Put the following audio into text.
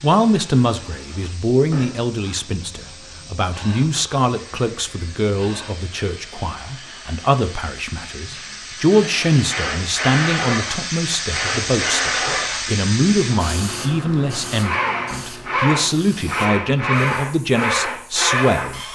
While Mr. Musgrave is boring the elderly spinster about new scarlet cloaks for the girls of the church choir and other parish matters, George Shenstone is standing on the topmost step of the boat step, in a mood of mind even less eminent. He is saluted by a gentleman of the genus swell,